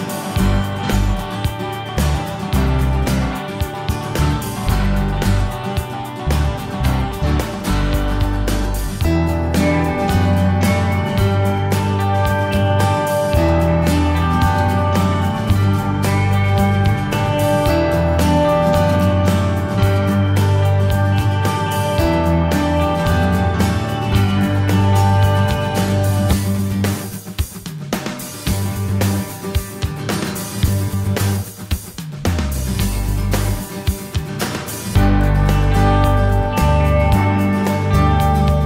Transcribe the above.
(no speech)